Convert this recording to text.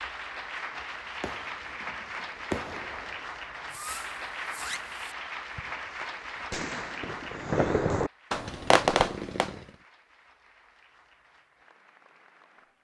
(no speech)